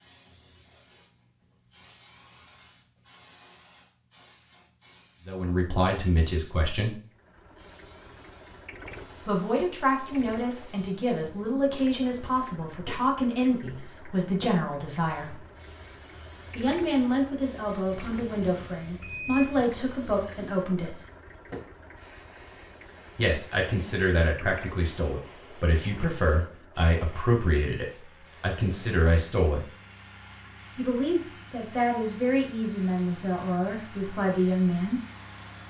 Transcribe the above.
Zoen replied to Mitya's question. To avoid attracting notice and to give as little occasion as possible for talk and envy was the general desire. The young man leant with his elbow upon the window frame. Montalais took a book and opened it. Yes, I consider that I practically stole it, but if you prefer, I appropriated it. I consider I stole it. You believe that is very easy, Mademoiselle Aurore, replied the young man.